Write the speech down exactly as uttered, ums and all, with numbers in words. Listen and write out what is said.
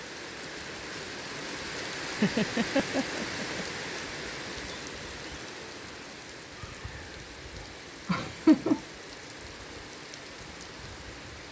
(no speech)